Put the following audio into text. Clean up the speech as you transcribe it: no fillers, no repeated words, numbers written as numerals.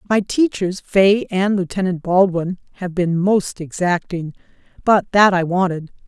My teachers, Faye and Lieutenant Baldwin, have been most exacting, but that I wanted.